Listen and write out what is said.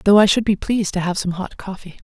though I should be pleased to have some hot coffee.